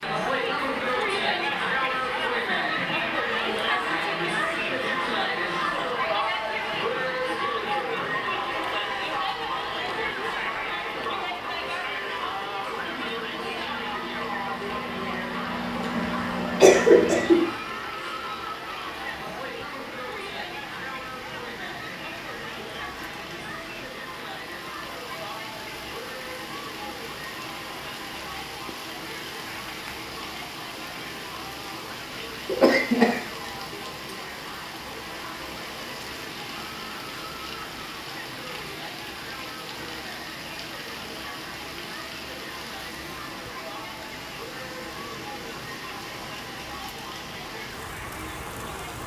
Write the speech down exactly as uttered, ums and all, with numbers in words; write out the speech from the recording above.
(no speech)